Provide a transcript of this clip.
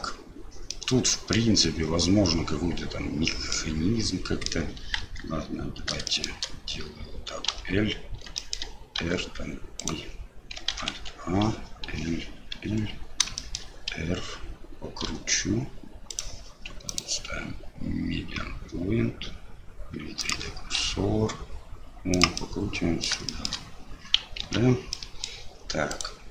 Тут, в принципе, возможно какой-то там механизм как-то. Ладно, давайте делаю вот так. L, R, там, ой, A, L, R, покручу. Ставим median point, перейдите курсор, покрутим сюда. Да? Так,